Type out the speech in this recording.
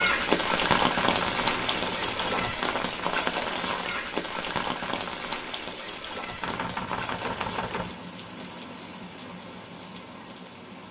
(no speech)